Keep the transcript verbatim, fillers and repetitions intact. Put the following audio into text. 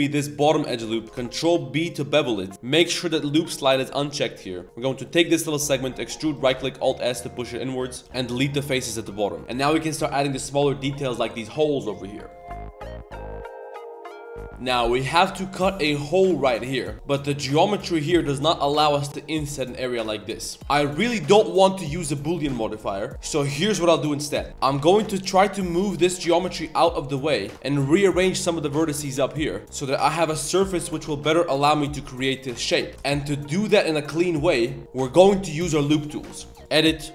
this bottom edge loop, control B to bevel it. Make sure that loop slide is unchecked here. We're going to take this little segment, extrude, right click, alt S to push it inwards, and delete the faces at the bottom. And now we can start adding the smaller details like these holes over here. Now we have to cut a hole right here, but the geometry here does not allow us to inset an area like this. I really don't want to use a Boolean modifier, so here's what I'll do instead. I'm going to try to move this geometry out of the way and rearrange some of the vertices up here so that I have a surface which will better allow me to create this shape. And to do that in a clean way, we're going to use our loop tools. Edit,